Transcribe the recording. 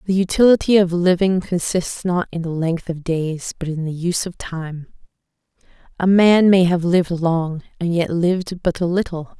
The utility of living consists not in the length of days, but in the use of time. A man may have lived long, and yet lived but a little,